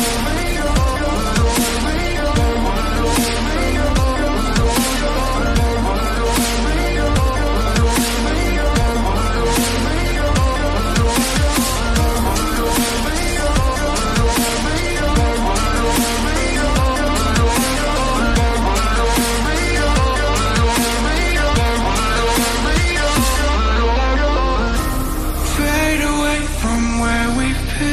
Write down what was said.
(no speech)